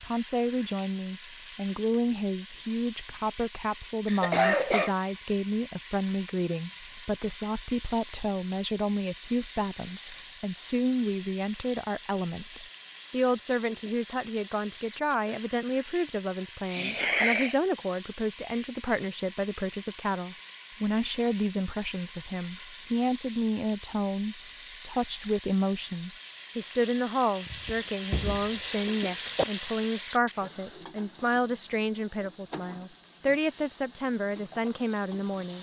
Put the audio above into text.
Conseil rejoined me, and gluing his huge copper capsule to mine, his eyes gave me a friendly greeting. But this lofty plateau measured only a few fathoms, and soon we re-entered our element. The old servant to whose hut he had gone to get dry evidently approved of Levin's plan, and of his own accord proposed to enter the partnership by the purchase of cattle. When I shared these impressions with him, he answered me in a tone touched with emotion. He stood in the hall, jerking his long, thin neck and pulling the scarf off it, and smiled a strange and pitiful smile. 30th of September, the sun came out in the morning.